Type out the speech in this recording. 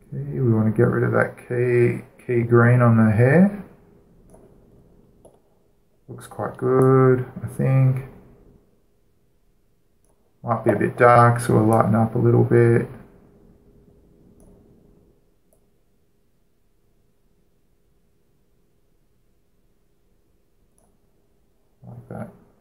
Okay, we want to get rid of that key green on the hair. Looks quite good, I think. Might be a bit dark, so we'll lighten up a little bit. Like that.